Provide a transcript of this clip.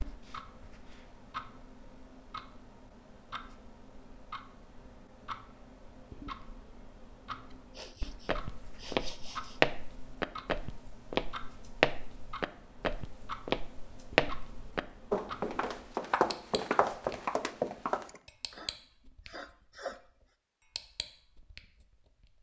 (no speech)